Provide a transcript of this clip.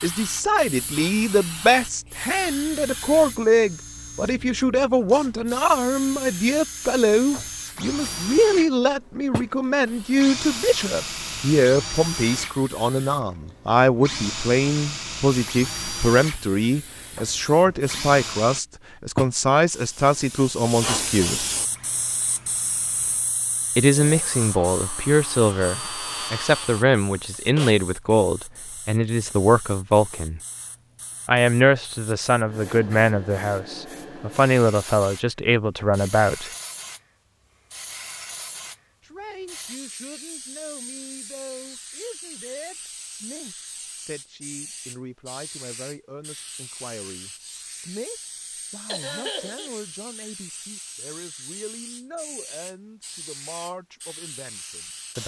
is decidedly the best hand at a cork leg. But if you should ever want an arm, my dear fellow, you must really let me recommend you to Bishop." Here Pompey screwed on an arm. I would be plain, positive, peremptory, as short as pie crust, as concise as Tacitus or Montesquieu. It is a mixing bowl of pure silver, except the rim, which is inlaid with gold, and it is the work of Vulcan. I am nurse to the son of the good man of the house, a funny little fellow just able to run about. "Strange you shouldn't know me, though, isn't it, Smith?" said she, in reply to my very earnest inquiry. "Smith? Why, not General John ABC. There is really no end to the march of invention." The